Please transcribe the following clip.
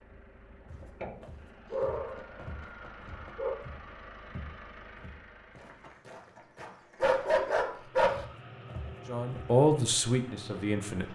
John, all the sweetness of the infinite